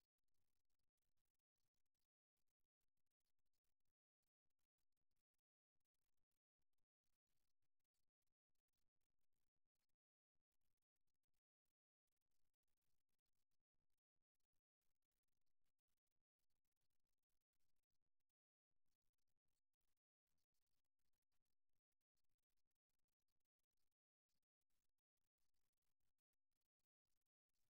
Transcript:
(no speech)